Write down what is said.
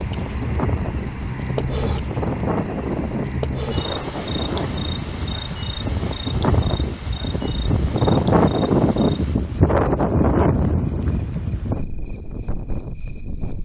(no speech)